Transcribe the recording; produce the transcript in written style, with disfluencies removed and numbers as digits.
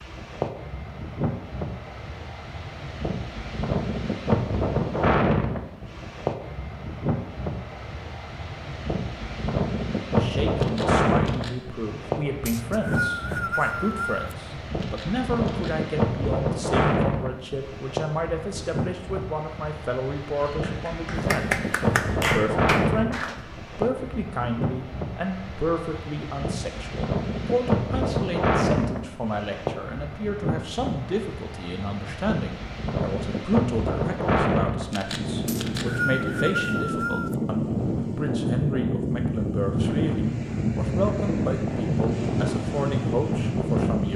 Shaken, slightly reproved. We have been friends, quite good friends, but never could I get beyond the same comradeship which I might have established with one of my fellow reporters upon the event. Perfectly frank, perfectly kindly, and perfectly unsexual. Quote an isolated sentence from my lecture and appeared to have some difficulty in understanding. There was a brutal directness about his methods, which made evasion difficult. Prince Henry of Mecklenburg-Schwerin was welcomed by the people as affording hopes for some years.